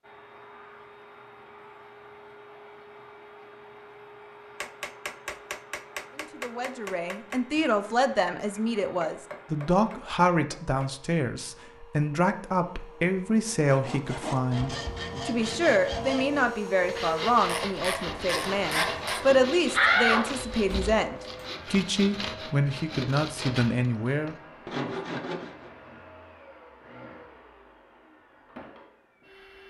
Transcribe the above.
Into the wedge array, and Theodulf led them as meet it was. The dog hurried downstairs and dragged up every sail he could find. To be sure, they may not be very far wrong in the ultimate fate of man, but at least they anticipate his end. Kichi, when he could not see them anywhere,